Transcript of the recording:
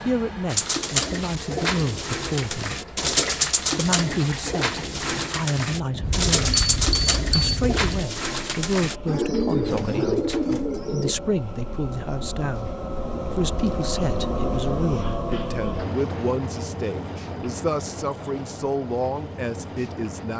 Here at Ness was the light of the world before him, the man who had said, "I am the light of the world," and straightway the world burst upon him with light. In the spring they pulled the house down, for his people said it was a ruin. Content with one's estate is thus suffering so long as it is not